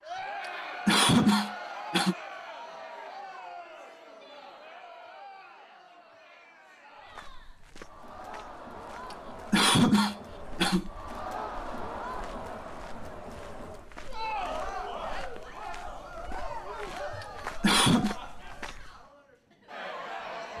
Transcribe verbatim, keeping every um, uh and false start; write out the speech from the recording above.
(no speech)